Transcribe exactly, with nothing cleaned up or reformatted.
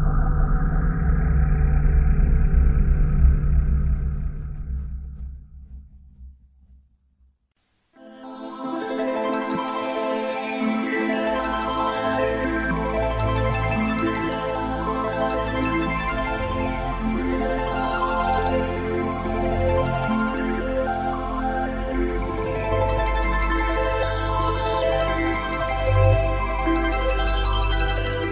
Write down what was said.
(no speech)